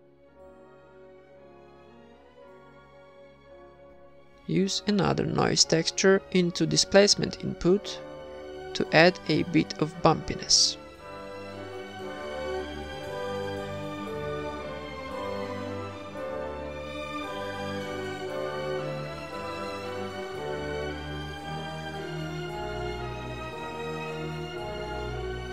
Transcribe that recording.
Use another noise texture into displacement input to add a bit of bumpiness.